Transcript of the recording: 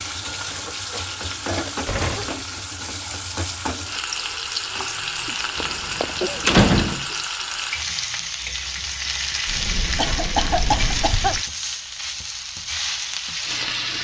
(no speech)